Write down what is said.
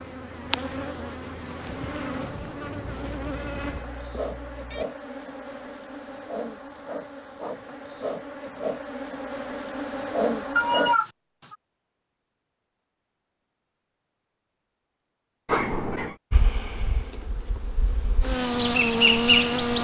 (no speech)